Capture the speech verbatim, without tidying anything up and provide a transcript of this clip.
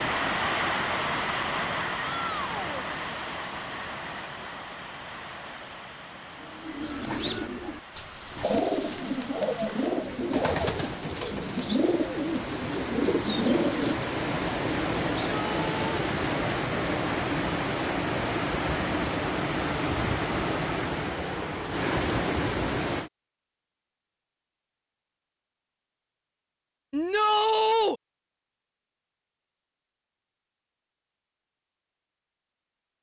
No!